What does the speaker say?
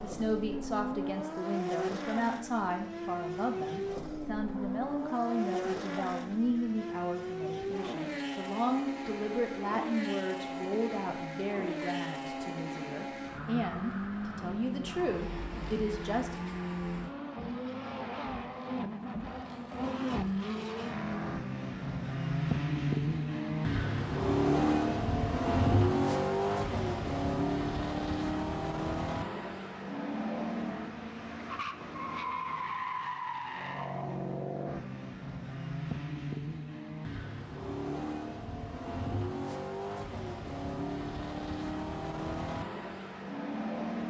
The snow beat soft against the window, and from outside, far above them, sounded the melancholy note of bells ringing in the hour for meditation. The long deliberate Latin words rolled out very grand to his ear, and, to tell you the truth, it is just